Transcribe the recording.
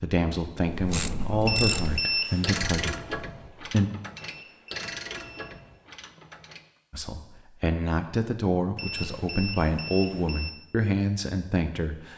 The damsel thanked him with all her heart and departed. And knocked at the door, which was opened by an old woman, her hands, and thanked her.